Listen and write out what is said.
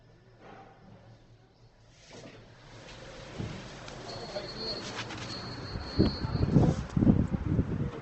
(no speech)